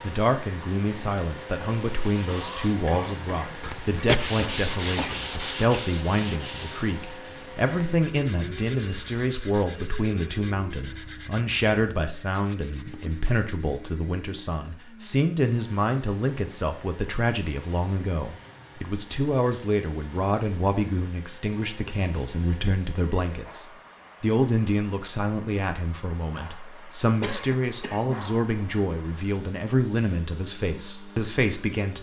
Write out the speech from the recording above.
The dark and gloomy silence that hung between those two walls of rock, the death-like desolation, the stealthy windings of the creek, everything in that dim and mysterious world between the two mountains, unshattered by sound and impenetrable to the winter sun, seemed in his mind to link itself with the tragedy of long ago. It was 2 hours later when Rod and Wabigoon extinguished the candles and returned to their blankets. The old Indian looked silently at him for a moment. Some mysterious, all-absorbing joy revealed in every lineament of his face. His face began to